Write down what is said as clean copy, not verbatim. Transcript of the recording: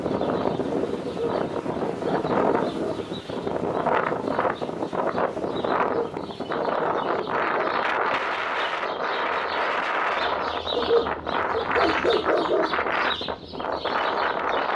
(no speech)